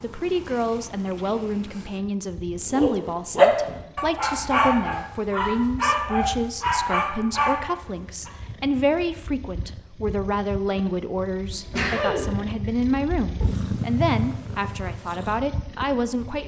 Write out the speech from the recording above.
The pretty girls and their well-groomed companions of the assembly ball set liked to stop in there for their rings, brooches, scarf pins, or cufflinks, and very frequent were the rather languid orders, "I thought someone had been in my room," and then, after I thought about it, I wasn't quite